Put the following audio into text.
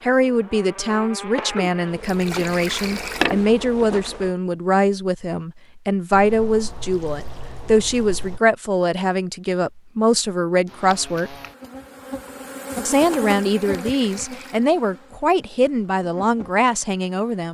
Harry would be the town's rich man in the coming generation, and Major Witherspoon would rise with him, and Vida was jubilant, though she was regretful at having to give up most of her Red Cross work. Sand around either of these, and they were quite hidden by the long grass hanging over them.